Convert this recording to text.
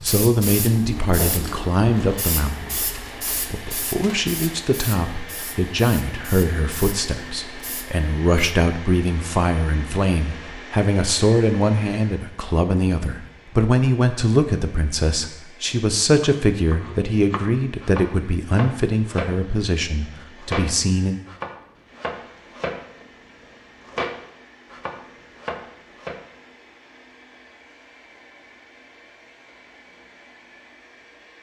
So the maiden departed and climbed up the mountain. But before she reached the top, the giant heard her footsteps and rushed out breathing fire and flame, having a sword in one hand and a club in the other. But when he went to look at the princess, she was such a figure that he agreed that it would be unfitting for her position to be seen in.